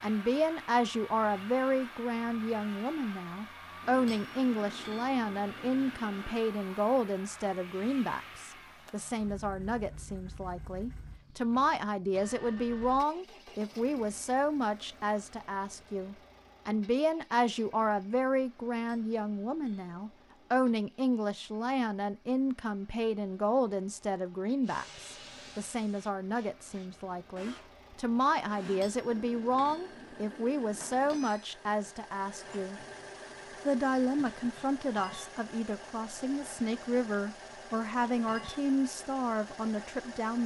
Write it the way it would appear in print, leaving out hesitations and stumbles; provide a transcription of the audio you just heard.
And being as you are a very grand young woman now, owning English land and income paid in gold instead of greenbacks, the same as our Nugget seems likely, to my ideas it would be wrong if we was so much as to ask you. And being as you are a very grand young woman now, owning English land and income paid in gold instead of greenbacks, the same as our Nugget seems likely, to my ideas it would be wrong if we was so much as to ask you. The dilemma confronted us of either crossing the Snake River or having our team starve on the trip down